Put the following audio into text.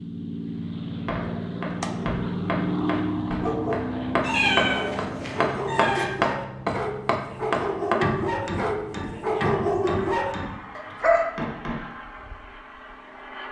(no speech)